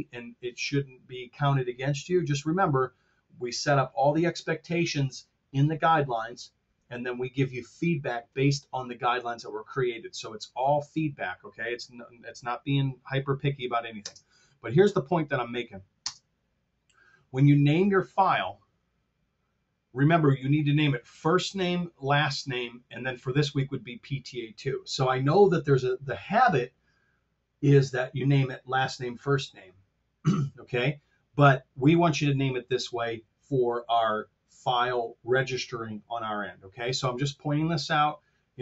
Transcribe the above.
and it shouldn't be counted against you. Just remember, we set up all the expectations in the guidelines, and then we give you feedback based on the guidelines that were created. So it's all feedback, okay? It's not being hyper picky about anything. But here's the point that I'm making. When you name your file, remember, you need to name it first name, last name, and then for this week would be PTA2. So I know that there's the habit is that you name it last name, first name, okay? But we want you to name it this way for our file registering on our end, okay? So I'm just pointing this out.